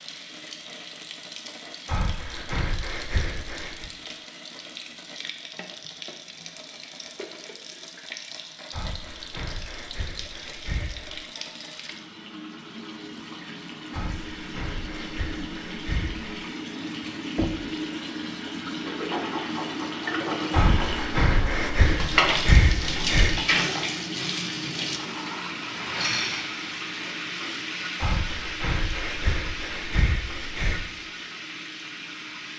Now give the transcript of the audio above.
(no speech)